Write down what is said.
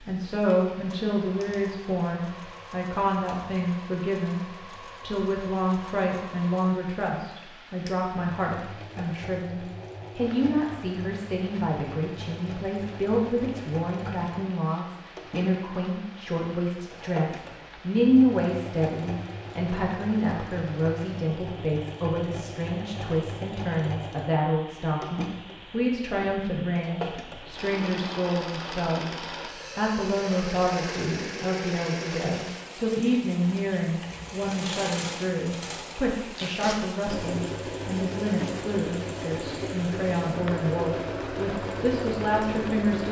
And so, until the weariest born, I con that thing forgiven, Till with long fright and longer trust I drop my heart unshriven. Can you not see her sitting by the great chimney place, built with its roaring, crackling logs, in her quaint, short-waisted dress, knitting away steadily, and puckering up her rosy, dimpled face over the strange twists and turns of that old stocking? Weeds triumphant ranged, strangers strolled and fell at the low lithography of the elder dead, till evening, nearing, one the shutters drew. Quick, a sharper rustling, and his linen flew, scarce in crayon or in wool. With "This was last her finger still